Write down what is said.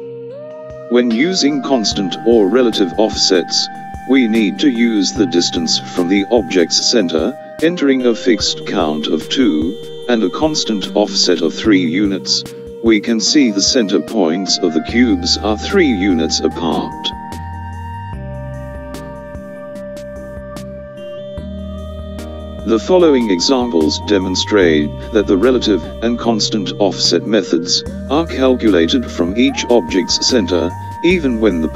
When using constant or relative offsets, we need to use the distance from the object's center, entering a fixed count of 2, and a constant offset of 3 units. We can see the center points of the cubes are 3 units apart. The following examples demonstrate that the relative and constant offset methods are calculated from each object's center, even when the